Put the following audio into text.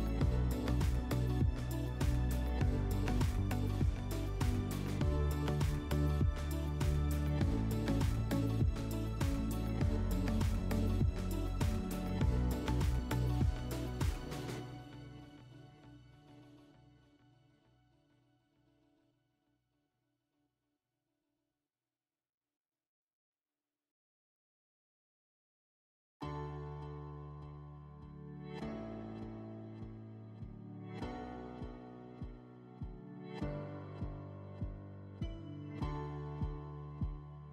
(no speech)